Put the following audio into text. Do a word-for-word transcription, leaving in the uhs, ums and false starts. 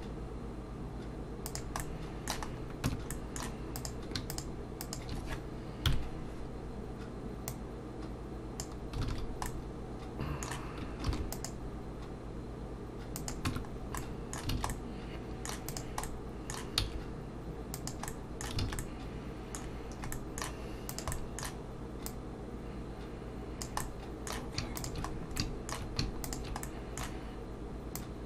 (no speech)